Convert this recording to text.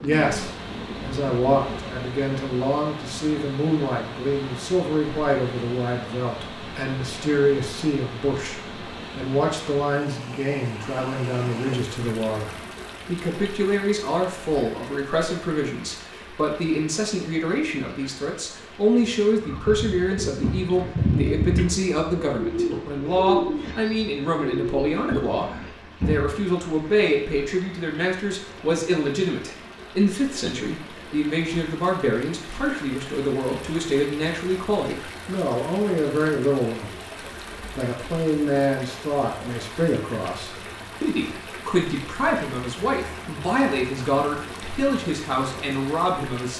Yes, as I walked, I began to long to see the moonlight gleam silvery white over the wide veldt and mysterious sea of bush, and watch the lines of game traveling down the ridges to the water. The capitularies are full of repressive provisions, but the incessant reiteration of these threats only shows the perseverance of the evil and the impotency of the government. When law, I mean in Roman and Napoleonic law, their refusal to obey and pay tribute to their masters was illegitimate. In the 5th century, the invasion of the barbarians partially restored the world to a state of natural equality. No, only a very little one, that a plain man's thought may spring across. He could deprive him of his wife, violate his daughter, pillage his house, and rob him of his